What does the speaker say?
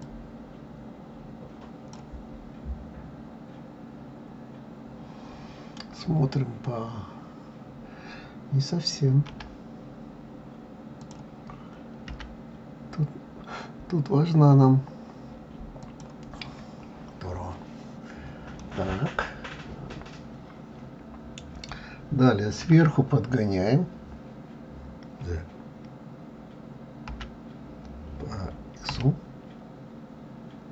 Смотрим по... Не совсем. Тут важна нам Таро. Так. Далее сверху подгоняем. Да. По ИСу.